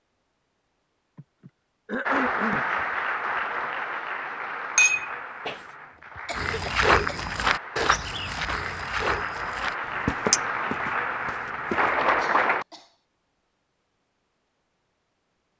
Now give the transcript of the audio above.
(no speech)